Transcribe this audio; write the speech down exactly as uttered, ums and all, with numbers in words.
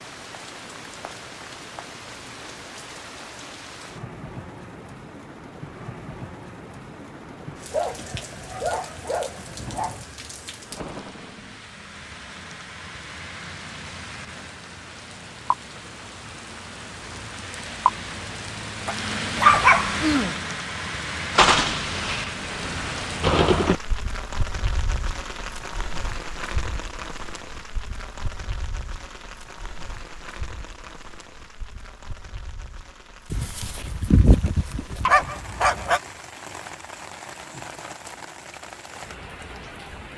(no speech)